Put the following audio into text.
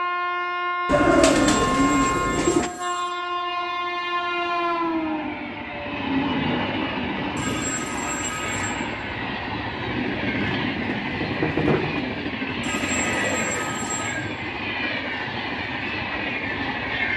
(no speech)